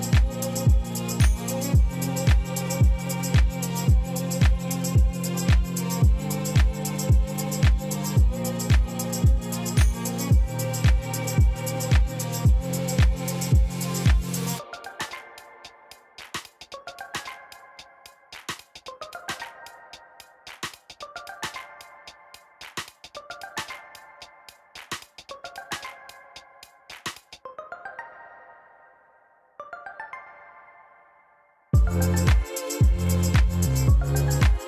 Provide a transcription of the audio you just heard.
(no speech)